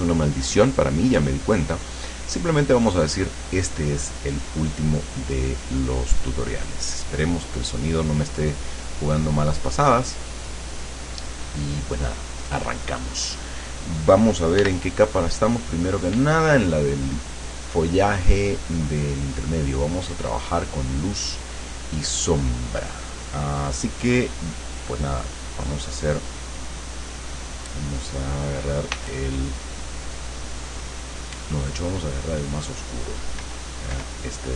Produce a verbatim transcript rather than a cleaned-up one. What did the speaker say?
una maldición para mí, ya me di cuenta. Simplemente vamos a decir, este es el último de los tutoriales. Esperemos que el sonido no me esté jugando malas pasadas. Y pues nada, arrancamos. Vamos a ver en qué capa estamos. Primero que nada en la del follaje del intermedio. Vamos a trabajar con luz y sombra. Así que pues nada, vamos a hacer, vamos a agarrar el, no de hecho vamos a agarrar el más oscuro, este